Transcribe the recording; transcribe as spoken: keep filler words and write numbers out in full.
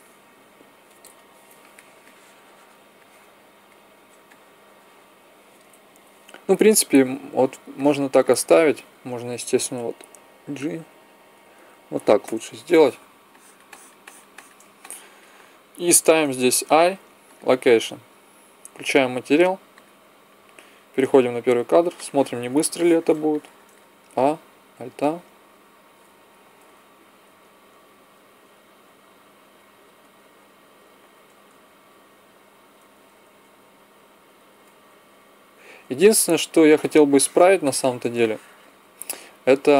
Ну, в принципе, вот можно так оставить. Можно, естественно, вот G. Вот так лучше сделать. И ставим здесь I, Location. Включаем материал. Переходим на первый кадр. Смотрим, не быстро ли это будет. А, Альта. Единственное, что я хотел бы исправить на самом-то деле, это